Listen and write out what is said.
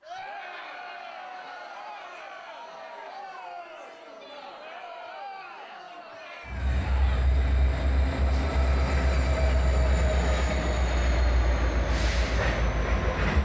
(no speech)